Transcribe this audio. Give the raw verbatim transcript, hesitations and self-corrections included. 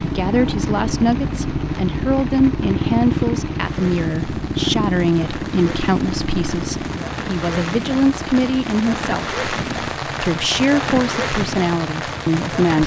gathered his last nuggets, and hurled them in handfuls at the mirror, shattering it in countless pieces. He was a vigilance committee in himself. Through sheer force of personality, this man